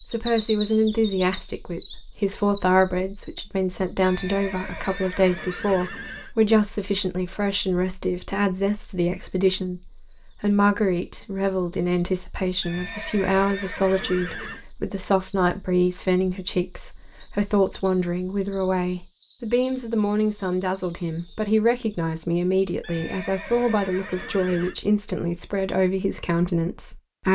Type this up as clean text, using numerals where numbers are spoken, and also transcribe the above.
Sir Percy was an enthusiastic whip. His 4 thoroughbreds, which had been sent down to Dover a couple of days before, were just sufficiently fresh and restive to add zest to the expedition, and Marguerite revelled in anticipation of the few hours of solitude, with the soft night breeze fanning her cheeks, her thoughts wandering whitheraway. The beams of the morning sun dazzled him, but he recognised me immediately, as I saw by the look of joy which instantly spread over his countenance.